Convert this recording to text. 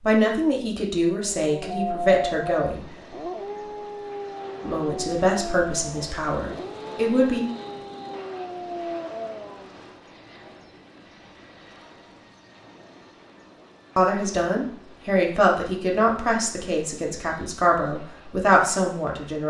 By nothing that he could do or say could he prevent her going. Moment to the best purpose in his power. It would be... Father has done? Harry felt that he could not press the case against Captain Scarborough without somewhat of generosity.